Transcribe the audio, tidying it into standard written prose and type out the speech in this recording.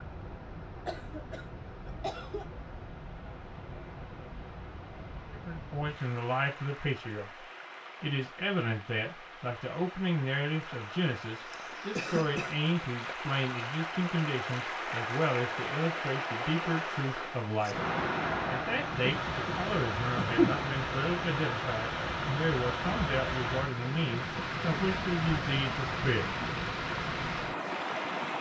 Point in the life of the patriarch. It is evident that, like the opening narrative of Genesis, this story aimed to explain existing conditions as well as to illustrate the deeper truths of life. At that date, the colorism had not been clearly identified, and there was some doubt regarding the means by which the disease was spread.